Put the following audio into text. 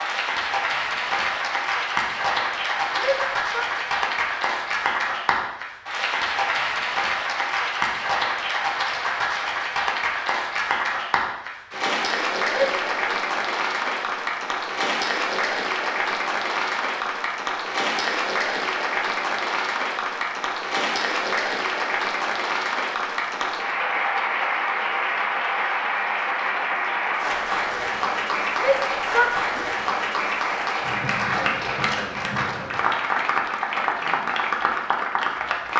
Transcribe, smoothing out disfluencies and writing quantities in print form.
(no speech)